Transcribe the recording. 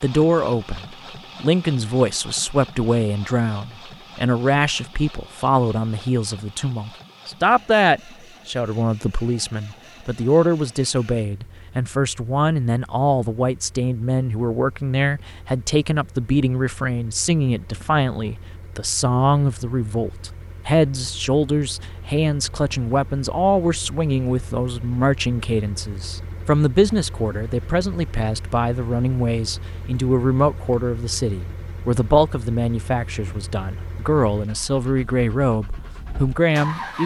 The door opened. Lincoln's voice was swept away and drowned, and a rash of people followed on the heels of the tumult. "Stop that!" shouted one of the policemen, but the order was disobeyed, and first one and then all the white-stained men who were working there had taken up the beating refrain, singing it defiantly, the song of the revolt. Heads, shoulders, hands clutching weapons, all were swinging with those marching cadences. From the business quarter, they presently passed by the running ways into a remote quarter of the city, where the bulk of the manufactures was done. A girl in a silvery gray robe, whom Graham